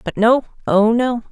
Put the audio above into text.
But no, oh no,